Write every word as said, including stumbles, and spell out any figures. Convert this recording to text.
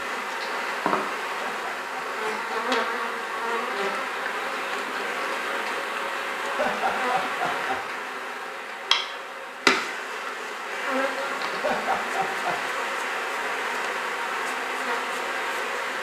(no speech)